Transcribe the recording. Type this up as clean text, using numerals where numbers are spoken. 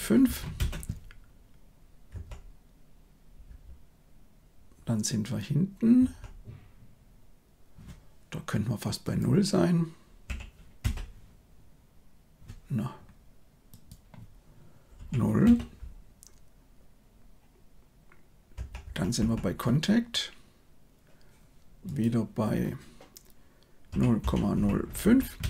5. Dann sind wir hinten. Da könnten wir fast bei 0 sein. Na. 0. Dann sind wir bei Contact. Wieder bei 0,05.